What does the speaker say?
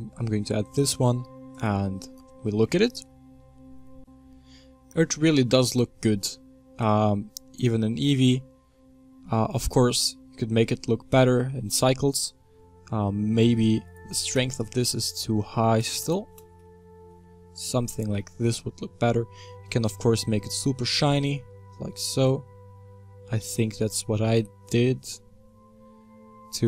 I'm going to add this one, and we look at it. It really does look good, even in Eevee. Of course, you could make it look better in cycles. Maybe the strength of this is too high still. Something like this would look better. You can of course make it super shiny, like so. I think that's what I did to